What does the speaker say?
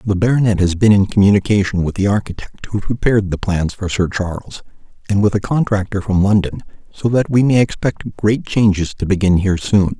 The Baronet has been in communication with the architect who prepared the plans for Sir Charles, and with a contractor from London, so that we may expect great changes to begin here soon.